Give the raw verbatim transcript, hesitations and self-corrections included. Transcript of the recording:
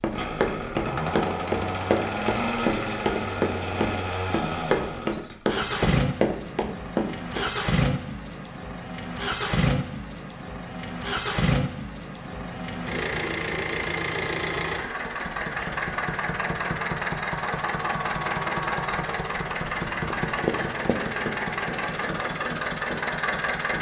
(no speech)